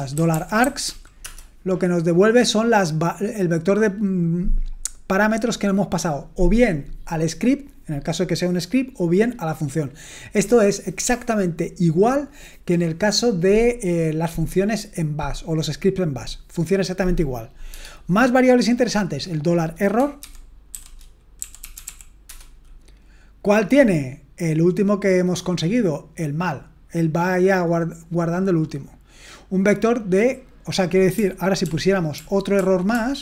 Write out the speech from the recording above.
$args, lo que nos devuelve son el vector de parámetros que hemos pasado o bien al script, en el caso de que sea un script, o bien a la función. Esto es exactamente igual que en el caso de las funciones en bash o los scripts en bash. Funciona exactamente igual. Más variables interesantes, el $error. ¿Cuál tiene? El último que hemos conseguido, el mal. Él va ya guardando el último. Un vector de, o sea, quiere decir, ahora si pusiéramos otro error más,